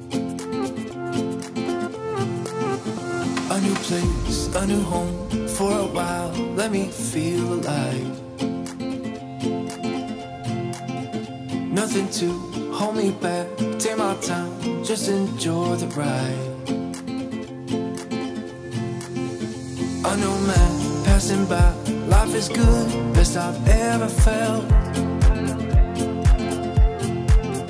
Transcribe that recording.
A new place, a new home, for a while, let me feel alive. Nothing to hold me back, take my time, just enjoy the ride. A new man passing by, life is good, best I've ever felt.